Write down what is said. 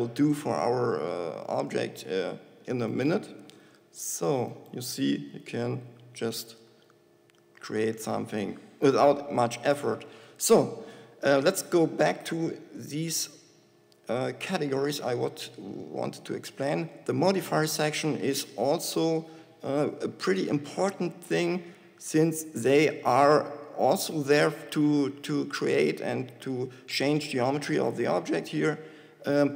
We'll do for our object in a minute. So you see, you can just create something without much effort. So let's go back to these categories I wanted to explain. The modifier section is also a pretty important thing, since they are also there to create and to change geometry of the object here.